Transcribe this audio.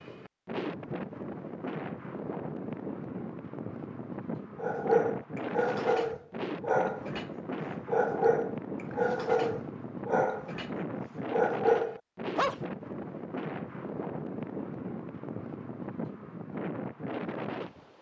(no speech)